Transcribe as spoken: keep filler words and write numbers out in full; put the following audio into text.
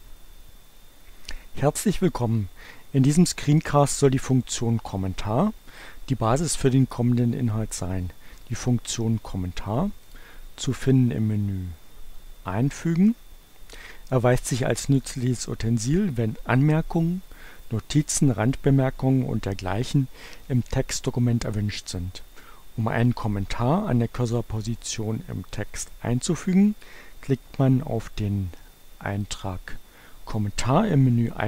Herzlich willkommen. In diesem Screencast soll die Funktion Kommentar die Basis für den kommenden Inhalt sein. Die Funktion Kommentar, zu finden im Menü Einfügen, erweist sich als nützliches Utensil, wenn Anmerkungen, Notizen, Randbemerkungen und dergleichen im Textdokument erwünscht sind. Um einen Kommentar an der Cursorposition im Text einzufügen, klickt man auf den Eintrag Kommentar im Menü